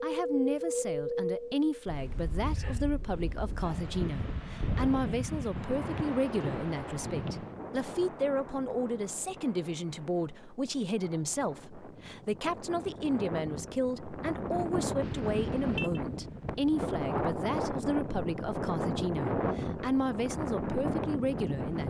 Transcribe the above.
I have never sailed under any flag but that of the Republic of Carthagena, and my vessels are perfectly regular in that respect. Lafitte thereupon ordered a second division to board, which he headed himself. The captain of the Indiaman was killed, and all were swept away in a moment. Any flag but that of the Republic of Carthagena, and my vessels are perfectly regular in that